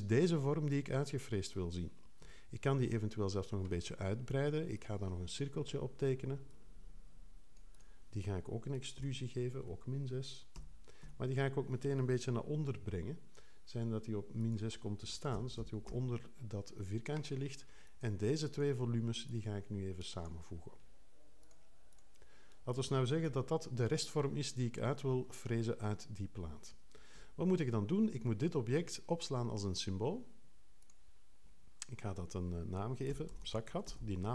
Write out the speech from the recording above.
Deze vorm die ik uitgefreesd wil zien. Ik kan die eventueel zelfs nog een beetje uitbreiden. Ik ga daar nog een cirkeltje op tekenen. Die ga ik ook een extrusie geven, ook min 6. Maar die ga ik ook meteen een beetje naar onder brengen. Zijn dat die op min 6 komt te staan, zodat die ook onder dat vierkantje ligt. En deze twee volumes die ga ik nu even samenvoegen. Laten we nou zeggen dat dat de restvorm is die ik uit wil frezen uit die plaat. Wat moet ik dan doen? Ik moet dit object opslaan als een symbool. Ik ga dat een naam geven, zakgat. Die naam